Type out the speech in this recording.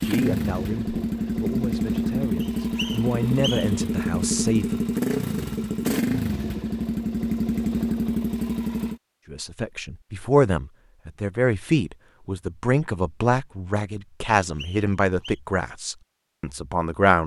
We at Dowding were almost vegetarians, and why I never entered the house save for affection. Before them, at their very feet, was the brink of a black, ragged chasm hidden by the thick grass. Upon the ground